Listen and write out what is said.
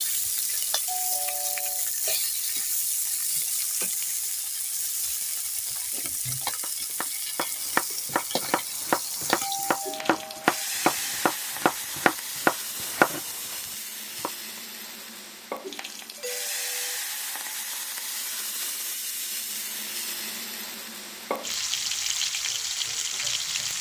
(no speech)